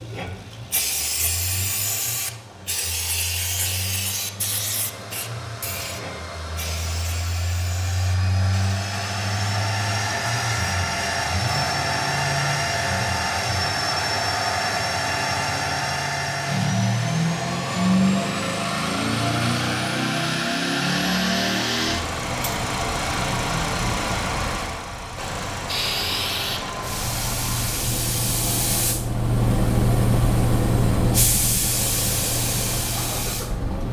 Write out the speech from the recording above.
(no speech)